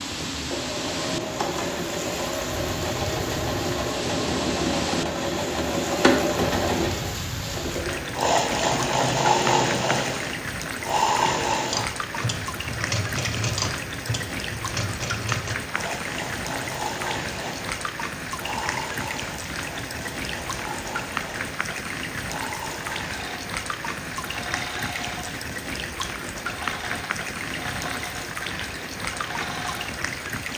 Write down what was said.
(no speech)